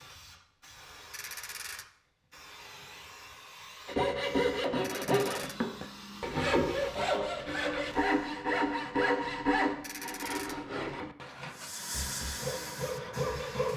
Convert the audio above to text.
(no speech)